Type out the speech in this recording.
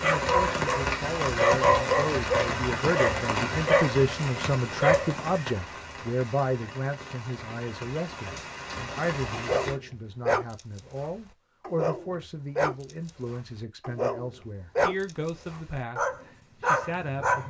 Unfortunately, power wars are very hard to be averted by the interposition of some attractive object, whereby the glance from his eye is arrested, and either the misfortune does not happen at all, or the force of the evil influence is expended elsewhere. Dear ghost of the past, she sat up with